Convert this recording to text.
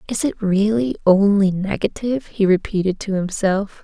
Is it really only negative? He repeated to himself.